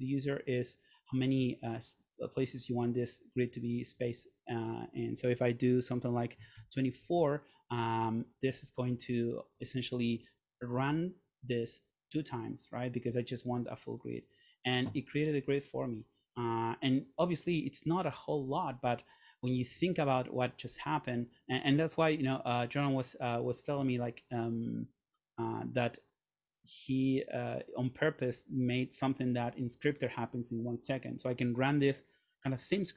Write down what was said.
the user is how many places you want this grid to be spaced. And so if I do something like 24, this is going to essentially run this 2 times, right? Because I just want a full grid, and it created a grid for me. And obviously it's not a whole lot, but when you think about what just happened, and that's why, you know, John was telling me like that he on purpose made something that in Scripter happens in 1 second. So I can run this kind of same